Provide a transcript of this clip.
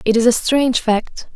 It is a strange fact,